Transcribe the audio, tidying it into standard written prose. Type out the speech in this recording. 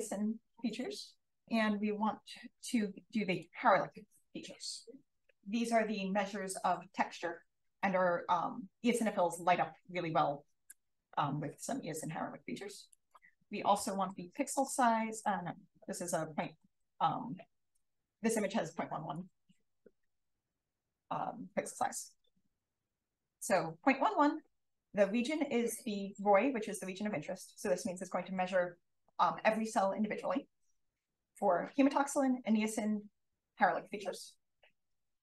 and features, and we want to do the hierarchical features. These are the measures of texture, and our eosinophils light up really well with some eosin hierarchical features. We also want the pixel size. No, this is a point. This image has 0.11 pixel size. So 0.11, the region is the ROI, which is the region of interest. So this means it's going to measure every cell individually for hematoxylin and eosin hierarchical features.